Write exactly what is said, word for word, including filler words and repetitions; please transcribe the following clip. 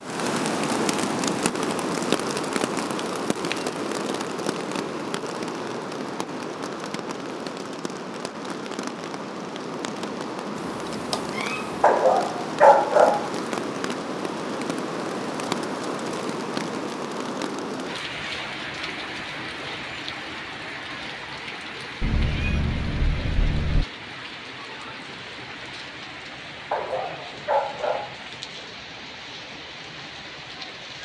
(no speech)